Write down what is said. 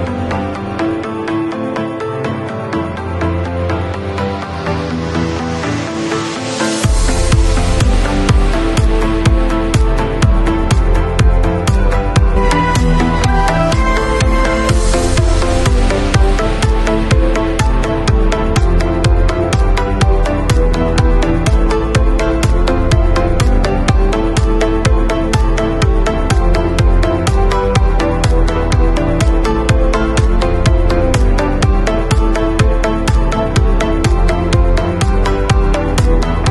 (no speech)